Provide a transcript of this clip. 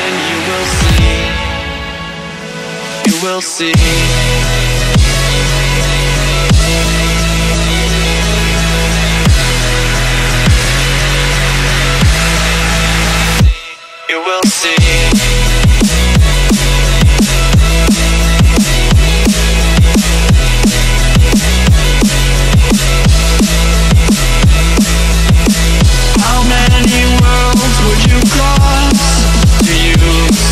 and you will see. You will see. You will see. How many worlds would you cross?